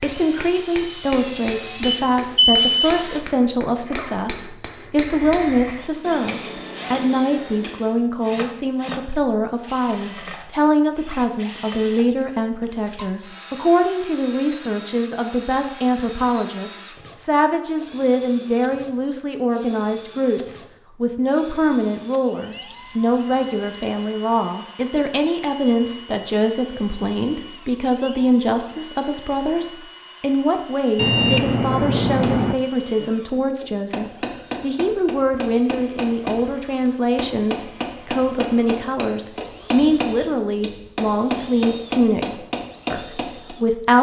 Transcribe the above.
It concretely illustrates the fact that the first essential of success is the willingness to serve. At night, these glowing coals seem like a pillar of fire, telling of the presence of their leader and protector. According to the researches of the best anthropologists, savages live in very loosely organized groups, with no permanent ruler, no regular family law. Is there any evidence that Joseph complained because of the injustice of his brothers? In what ways did his father show his favoritism towards Joseph? The Hebrew word rendered in the older translations, coat of many colors, means literally long-sleeved tunic. Without